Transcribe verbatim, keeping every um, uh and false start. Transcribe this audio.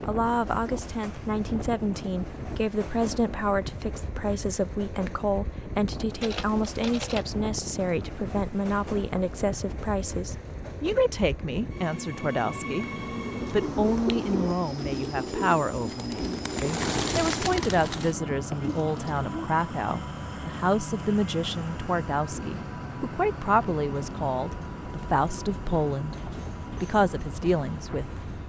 A law of August tenth, nineteen seventeen, gave the President power to fix the prices of wheat and coal, and to take almost any steps necessary to prevent monopoly and excessive prices. "You may take me," answered Twardowski, "but only in Rome may you have power over me." There was pointed out to visitors in the old town of Cracow the house of the magician Twardowski, who quite properly was called the Faust of Poland, because of his dealings with